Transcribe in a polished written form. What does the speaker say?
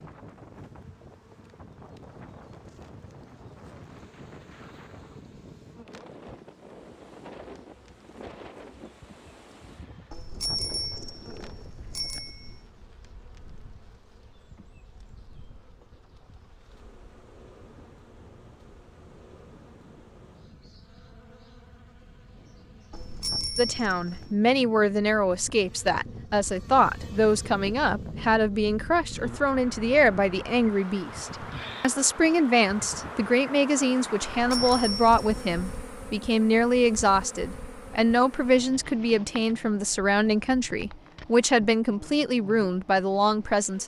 The town. Many were the narrow escapes that, as I thought, those coming up had of being crushed or thrown into the air by the angry beast. As the spring advanced, the great magazines which Hannibal had brought with him became nearly exhausted, and no provisions could be obtained from the surrounding country, which had been completely ruined by the long presence